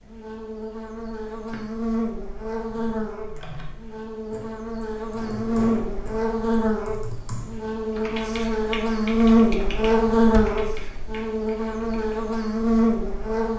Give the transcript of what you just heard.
(no speech)